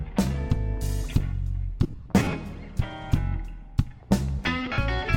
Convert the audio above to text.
(no speech)